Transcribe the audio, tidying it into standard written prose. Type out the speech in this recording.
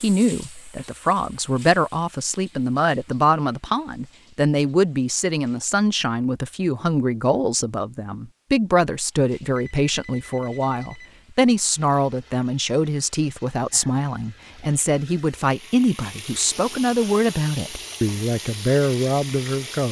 He knew that the frogs were better off asleep in the mud at the bottom of the pond than they would be sitting in the sunshine with a few hungry gulls above them. Big Brother stood it very patiently for a while. Then he snarled at them and showed his teeth without smiling, and said he would fight anybody who spoke another word about it. Like a bear robbed of her cub.